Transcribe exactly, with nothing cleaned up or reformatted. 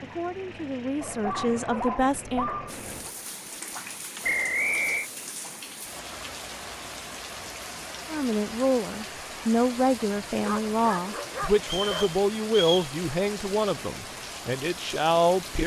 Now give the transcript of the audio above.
According to the researches of the best and permanent ruler, no regular family law. Which horn of the bull you will, you hang to one of them, and it shall pierce.